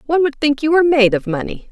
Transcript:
One would think you were made of money.